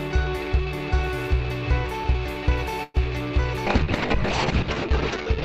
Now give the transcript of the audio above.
(no speech)